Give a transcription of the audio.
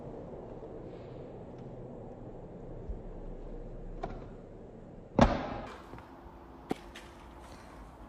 (no speech)